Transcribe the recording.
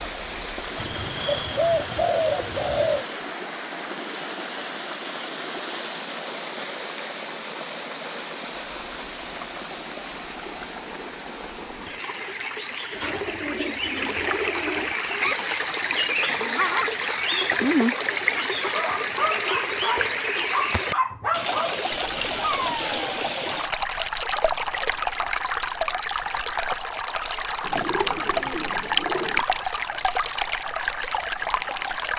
Mhm.